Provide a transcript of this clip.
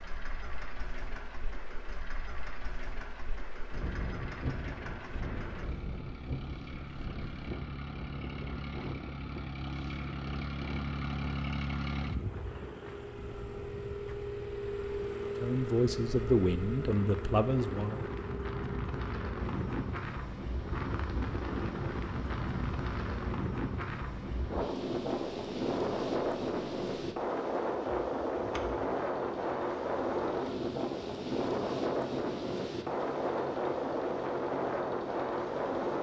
Tone voices of the wind and the plover's warble.